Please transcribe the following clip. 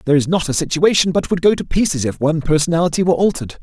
There is not a situation but would go to pieces if one personality were altered.